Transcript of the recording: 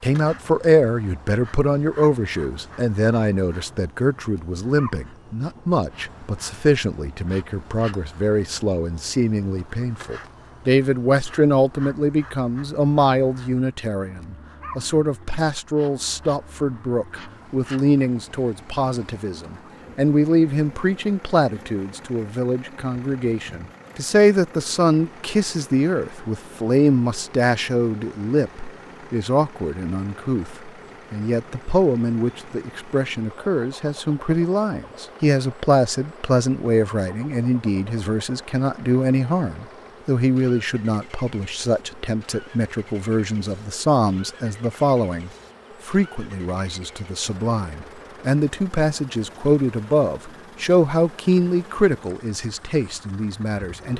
Came out for air, you'd better put on your overshoes. And then I noticed that Gertrude was limping. Not much, but sufficiently to make her progress very slow and seemingly painful. David Westren ultimately becomes a mild Unitarian, a sort of pastoral Stopford Brooke with leanings towards positivism, and we leave him preaching platitudes to a village congregation. To say that the sun kisses the earth with flame-mustachioed lip is awkward and uncouth, and yet the poem in which the expression occurs has some pretty lines. He has a placid, pleasant way of writing, and indeed his verses cannot do any harm, though he really should not publish such attempts at metrical versions of the Psalms as the following frequently rises to the sublime, and the two passages quoted above show how keenly critical is his taste in these matters and